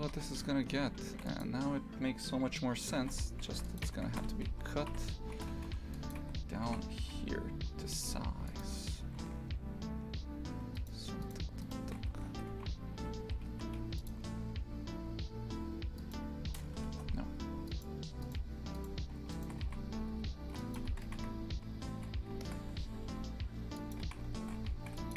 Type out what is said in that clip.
what this is gonna get, and now it makes so much more sense. Just it's gonna have to be cut down here to size. So, no.